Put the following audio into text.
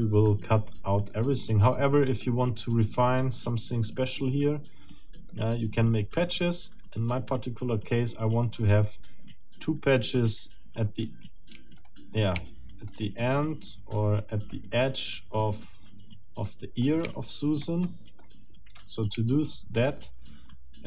we will cut out everything. However, if you want to refine something special here, you can make patches. In my particular case, I want to have 2 patches at the end or at the edge of the ear of Susan. So to do that,